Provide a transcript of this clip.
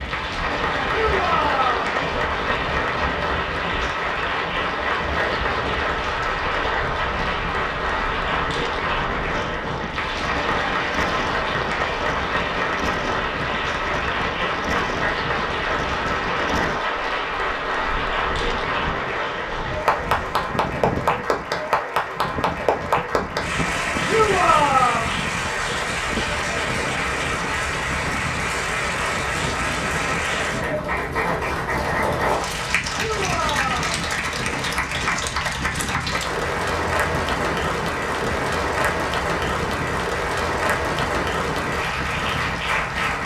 (no speech)